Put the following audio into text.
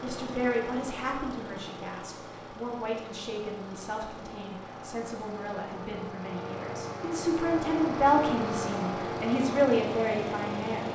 "Mr. Barry, what has happened to her?" she gasped, more white and shaken than the self-contained, sensible Marilla had been for many years. "Superintendent Bell came to see me, and he's really a very fine man.